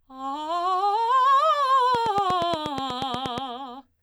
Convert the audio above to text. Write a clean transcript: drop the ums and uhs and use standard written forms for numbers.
(no speech)